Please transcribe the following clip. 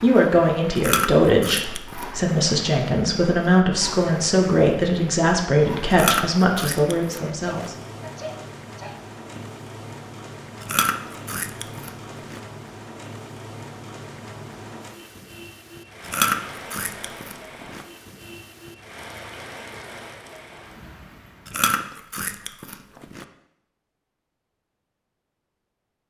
"You are going into your dotage," said Mrs. Jenkins, with an amount of scorn so great that it exasperated Ketch as much as the words themselves.